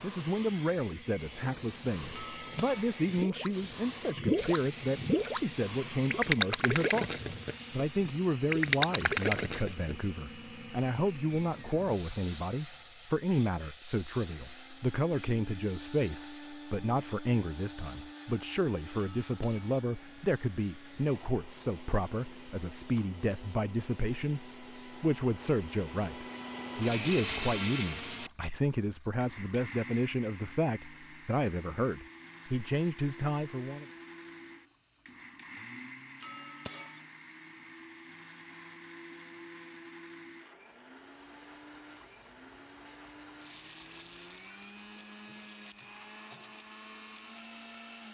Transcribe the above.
Mrs. Wingham rarely said a tactless thing, but this evening she was in such good spirits that she said what came uppermost in her thoughts. But I think you were very wise not to cut Vancouver, and I hope you will not quarrel with anybody for any matter so trivial. The color came to Joe's face, but not for anger this time. But surely for a disappointed lover there could be no course so proper as a speedy death by dissipation, which would serve Joe right. The idea is quite new to me. I think it is perhaps the best definition of the fact that I have ever heard. He changed his tie for one of...